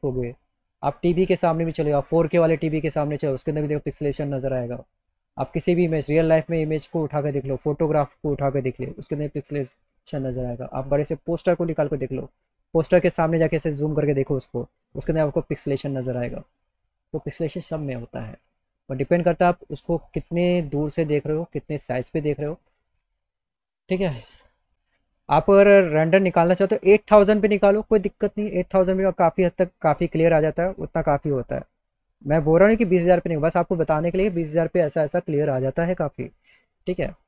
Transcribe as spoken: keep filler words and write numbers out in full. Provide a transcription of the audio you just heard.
देखोगे आप टीवी के सामने भी चलेगा, फोर के वाले टीवी के सामने चलो, उसके अंदर भी देखो पिक्सेलेशन नज़र आएगा। आप किसी भी इमेज रियल लाइफ में इमेज को उठा कर देख लो, फोटोग्राफ को उठा कर देख लो, उसके अंदर पिक्सेलेशन नज़र आएगा। आप बड़े से पोस्टर को निकाल कर देख लो, पोस्टर के सामने जाके ऐसे जूम करके देखो उसको, उसके अंदर आपको पिक्सेलेशन नज़र आएगा। तो पिक्सेलेशन सब में होता है और डिपेंड करता है आप उसको कितने दूर से देख रहे हो, कितने साइज़ पे देख रहे हो, ठीक है। आप अगर रेंडर निकालना चाहते हो एट थाउजेंड पे निकालो, कोई दिक्कत नहीं, एट थाउजेंड में काफ़ी हद तक काफ़ी क्लियर आ जाता है, उतना काफ़ी होता है। मैं बोल रहा हूँ कि बीस हज़ार पे नहीं, बस आपको बताने के लिए बीस हज़ार पे ऐसा ऐसा क्लियर आ जाता है काफ़ी, ठीक है।